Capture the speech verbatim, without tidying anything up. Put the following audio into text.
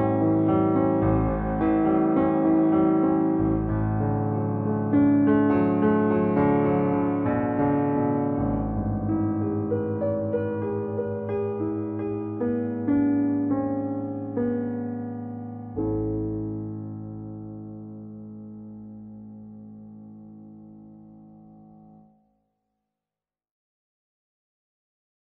(no speech)